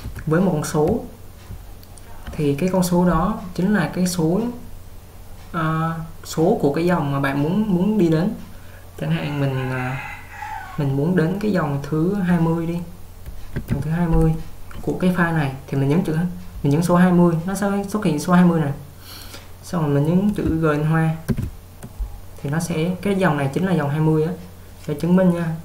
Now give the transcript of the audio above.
với một con số thì cái con số đó chính là cái số của cái dòng mà bạn muốn đi đến. Chẳng hạn mình muốn đến cái dòng thứ 20 đi, dòng thứ 20 của cái file này thì mình nhấn số 20, nó sẽ xuất hiện số 20 này. Xong rồi mình nhấn chữ G in hoa thì nó sẽ, cái dòng này chính là dòng 20 á, để chứng minh nha.